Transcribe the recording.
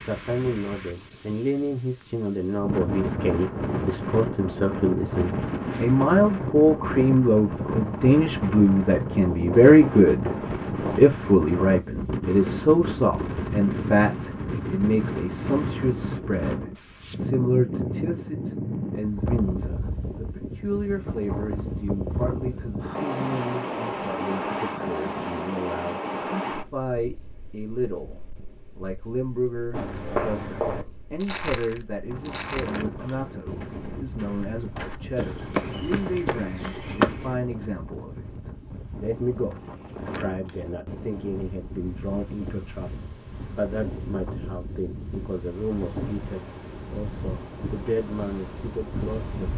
Safemi nodded, and leaning his chin on the knob of his cane, disposed himself to listen. "A mild whole cream loaf of Danish blue that can be very good, if fully ripened. It is so soft and fat it makes a sumptuous spread, similar to Tilsit and Brinza. The peculiar flavor is due partly to the seasonings and partly to the curd being allowed to putrefy a little, like Limburger Veltliner. Any cheddar that isn't fed with annatto is known as white cheddar. Linde brand is a fine example of it." "Let me go," cried Bernard, thinking he had been drawn into a trap. But that might have been because the room was heated. Also, the dead man was seated close to the